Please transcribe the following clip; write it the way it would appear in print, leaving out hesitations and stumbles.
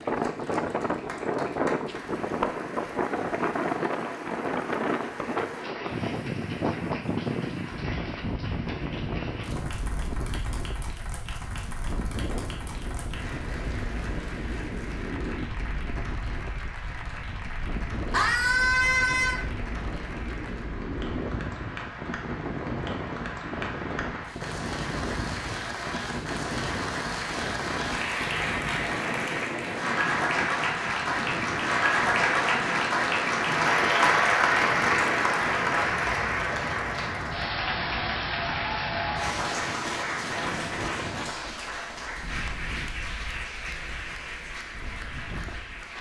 (no speech)